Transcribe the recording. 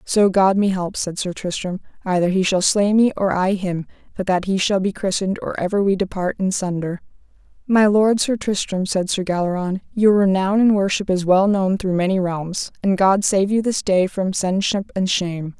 So God me help, said Sir Tristram, either he shall slay me or I him, but that he shall be christened or ever we depart in sunder. My lord Sir Tristram, said Sir Galeron, your renown and worship is well known through many realms, and God save you this day from censorship and shame.